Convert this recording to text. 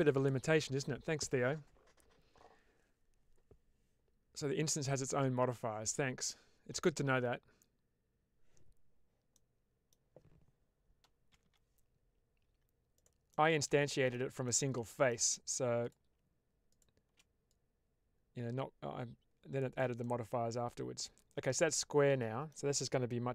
Bit of a limitation, isn't it? Thanks, Theo. So the instance has its own modifiers. Thanks. It's good to know that. I instantiated it from a single face, so then it added the modifiers afterwards. Okay, so that's square now. So this is going to be much